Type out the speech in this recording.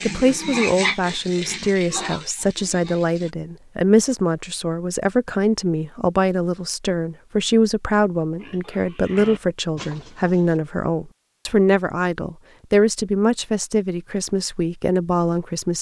The place was an old-fashioned, mysterious house, such as I delighted in, and Mrs. Montresor was ever kind to me, albeit a little stern, for she was a proud woman and cared but little for children, having none of her own. Were never idle. There was to be much festivity Christmas week and a ball on Christmas